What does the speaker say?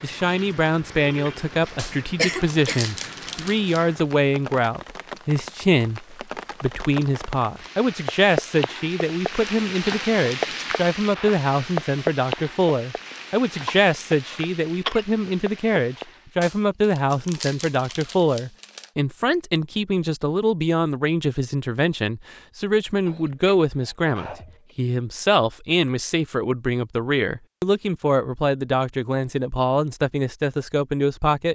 The shiny brown spaniel took up a strategic position 3 yards away and growled, his chin between his paws. "I would suggest," said she, "that we put him into the carriage, drive him up to the house and send for Dr. Fuller." "I would suggest," said she, "that we put him into the carriage, drive him up to the house and send for Dr. Fuller." In front and keeping just a little beyond the range of his intervention, Sir Richmond would go with Miss Grammont. He himself and Miss Seyffert would bring up the rear. "What are you looking for?" replied the doctor, glancing at Paul and stuffing his stethoscope into his pocket.